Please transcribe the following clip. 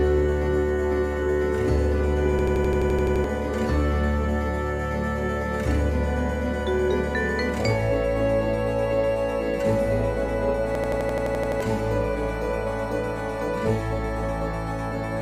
(no speech)